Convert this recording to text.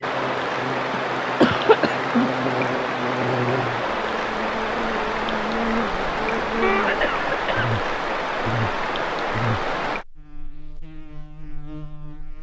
(no speech)